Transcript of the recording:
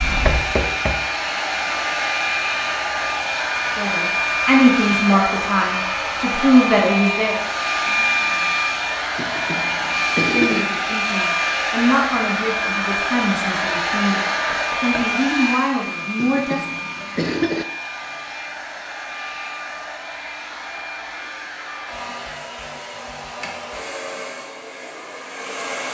Sure. Anything to mark the time, to prove that it was there. Mhm. And not on a drift of the timelessness of eternity. Something even wilder, more desperate.